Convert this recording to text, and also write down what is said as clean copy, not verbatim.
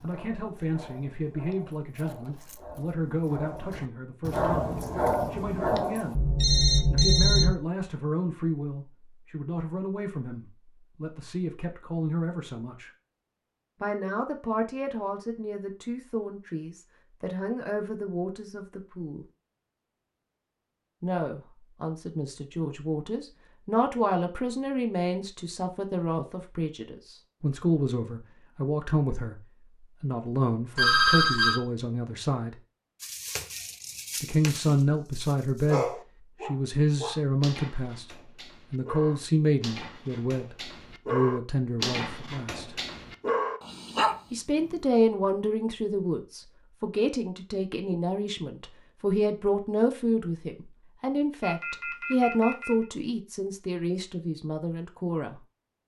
And I can't help fancying if he had behaved like a gentleman and let her go without touching her the first time, she might have come again. And if he had married her at last of her own free will, she would not have run away from him, let the sea have kept calling her ever so much. By now the party had halted near the 2 thorn trees that hung over the waters of the pool. "No," answered Mr. George Waters, "not while a prisoner remains to suffer the wrath of prejudice." When school was over, I walked home with her, and not alone, for Turkey was always on the other side. The king's son knelt beside her bed. She was his ere a month had passed, and the cold sea maiden he had wed grew a tender wife at last. He spent the day in wandering through the woods, forgetting to take any nourishment, for he had brought no food with him, and in fact he had not thought to eat since the arrest of his mother and Cora.